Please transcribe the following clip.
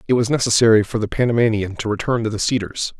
it was necessary for the Panamanian to return to the Cedars.